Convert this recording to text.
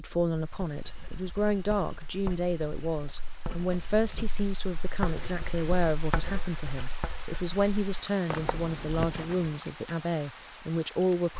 fallen upon it. It was growing dark, June day though it was, and when first he seems to have become exactly aware of what had happened to him, it was when he was turned into one of the larger rooms of the Abbaye, in which all were